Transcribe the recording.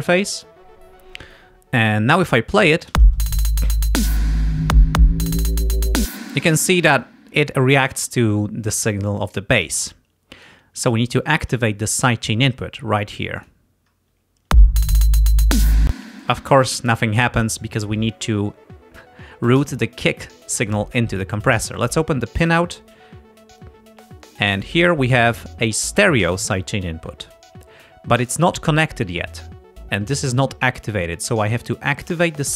interface. And now if I play it, you can see that it reacts to the signal of the bass. So we need to activate the sidechain input right here. Of course, nothing happens because we need to route the kick signal into the compressor. Let's open the pinout. And here we have a stereo sidechain input, but it's not connected yet. And this is not activated. So I have to activate the